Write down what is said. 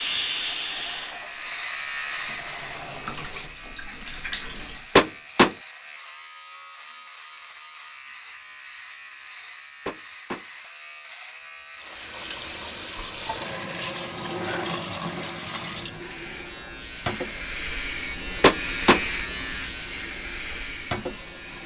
(no speech)